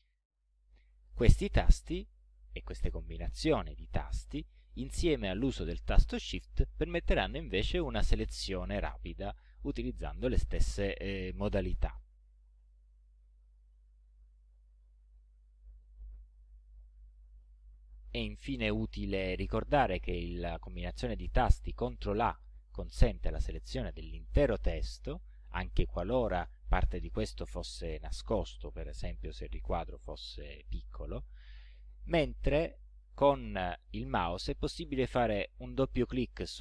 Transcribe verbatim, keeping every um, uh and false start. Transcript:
Questi tasti e queste combinazioni di tasti, insieme all'uso del tasto Shift, permetteranno invece una selezione rapida utilizzando le stesse eh, modalità. È infine utile ricordare che la combinazione di tasti control A consente la selezione dell'intero testo, anche qualora parte di questo fosse nascosto, per esempio se il riquadro fosse piccolo, mentre con il mouse è possibile fare un doppio clic